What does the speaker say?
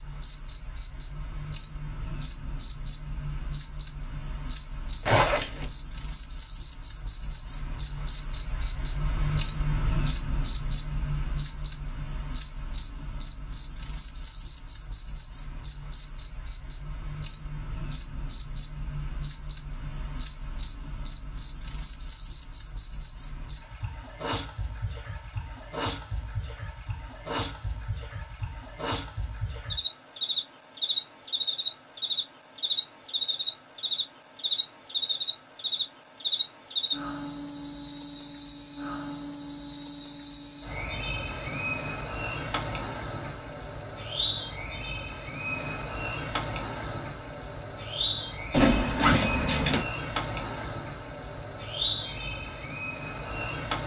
(no speech)